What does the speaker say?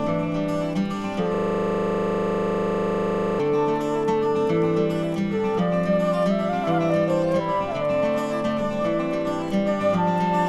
(no speech)